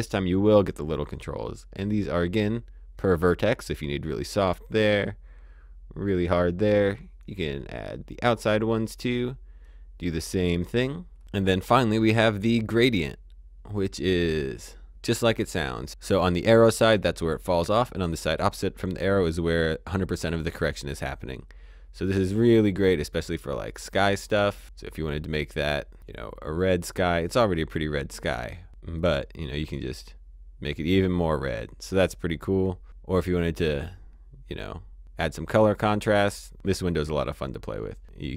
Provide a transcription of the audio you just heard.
This time you will get the little controls, and these are again per vertex. If you need really soft there, really hard there, you can add the outside ones too. Do the same thing. And then finally we have the gradient, which is just like it sounds. So on the arrow side, that's where it falls off, and on the side opposite from the arrow is where 100% of the correction is happening. So this is really great, especially for like sky stuff. So if you wanted to make that, you know, a red sky, it's already a pretty red sky, but you know, you can just make it even more red. So that's pretty cool. Or if you wanted to, you know, add some color contrast, this window is a lot of fun to play with. You